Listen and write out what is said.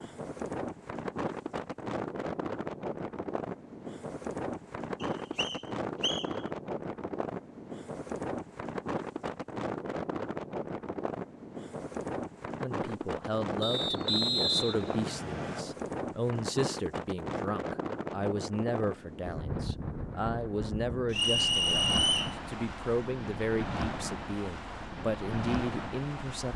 When people held love to be a sort of beastliness, own sister to being drunk, I was never for dalliance. I was never adjusting love to be probing the very deeps of being, but indeed imperceptible.